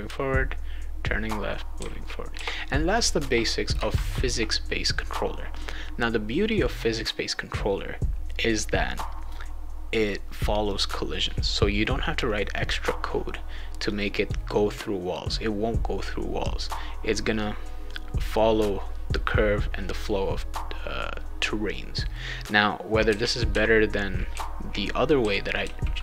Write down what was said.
forward, turning left, moving forward. And that's the basics of physics-based controller. Now the beauty of physics-based controller is that it follows collisions, so you don't have to write extra code to make it go through walls. It won't go through walls. It's gonna follow the curve and the flow of terrains. Now whether this is better than the other way that I